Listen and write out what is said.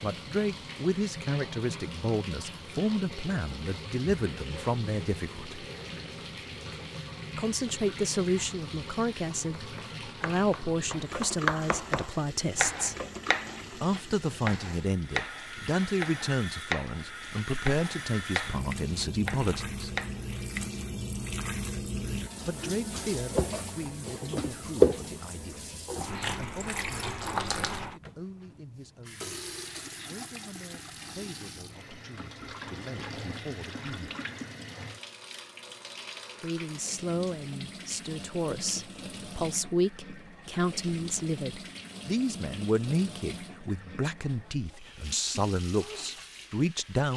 But Drake, with his characteristic boldness, formed a plan that delivered them from their difficulty. Concentrate the solution of mercuric acid, allow a portion to crystallize and apply tests. After the fighting had ended, Dante returned to Florence and prepared to take his part in city politics. But Drake feared that the Queen would not approve of the idea, and over time he it only in his own way, waiting a more favourable opportunity to lay before the Queen. Breathing slow and stertorous, pulse weak, countenance livid. These men were naked, with blackened teeth and sullen looks, reached down